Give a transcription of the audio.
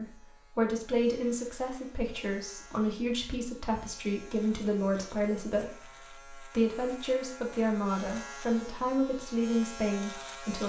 were displayed in successive pictures on a huge piece of tapestry given to the lords by Elizabeth. The adventures of the Armada, from the time of its leaving Spain until